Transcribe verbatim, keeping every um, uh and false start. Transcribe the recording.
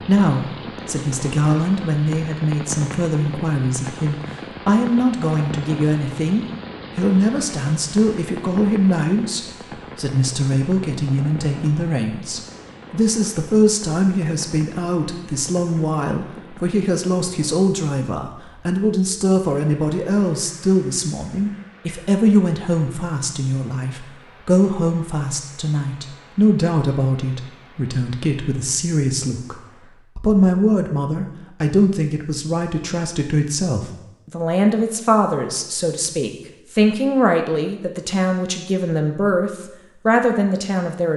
"Now," said Mister Garland, when they had made some further inquiries of him, "I am not going to give you anything." "He'll never stand still if you call him names," said Mister Rabel, getting in and taking the reins. "This is the first time he has been out this long while, for he has lost his old driver, and wouldn't stir for anybody else till this morning." "If ever you went home fast in your life, go home fast tonight." "No doubt about it," returned Kit with a serious look. "Upon my word, Mother, I don't think it was right to trust it to itself." The land of its fathers, so to speak, thinking rightly that the town which had given them birth, rather than the town of their